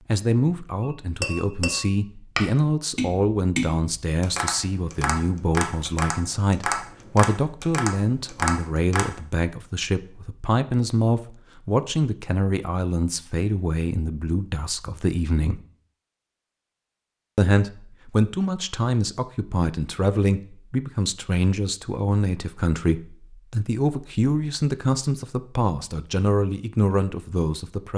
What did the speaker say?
As they moved out into the open sea, the Ennalds all went downstairs to see what their new boat was like inside, while the doctor leaned on the rail at the back of the ship with a pipe in his mouth, watching the Canary Islands fade away in the blue dusk of the evening. On the other hand, when too much time is occupied in traveling, we become strangers to our native country, and the over-curious in the customs of the past are generally ignorant of those of the present.